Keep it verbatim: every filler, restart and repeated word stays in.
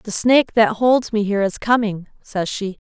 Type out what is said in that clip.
"The snake that holds me here is coming," says she.